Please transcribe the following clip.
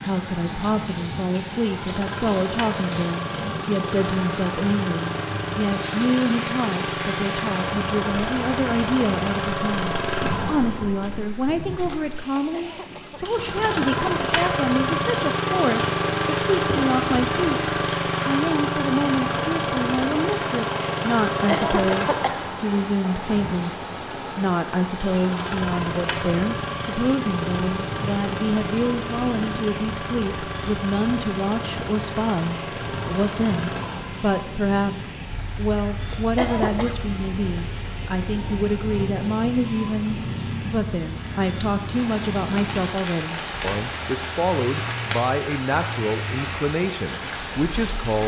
How could I possibly fall asleep with that fellow talking there? He had said to himself angrily, yet knew in his heart that their talk had driven every other idea out of his mind. Honestly, Arthur, when I think over it calmly, the whole tragedy comes back on me with such a force it sweeps me off my feet. I am, for the moment, scarcely my own mistress. Not, I suppose, he resumed faintly. Not, I suppose, beyond the what's there. Supposing, though, that he had really fallen into a deep sleep, with none to watch or spy. What then? But perhaps, well, whatever that history may be, I think you would agree that mine is even... But there, I have talked too much about myself already. Is followed by a natural inclination, which is called